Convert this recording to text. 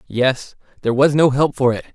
Yes, there was no help for it.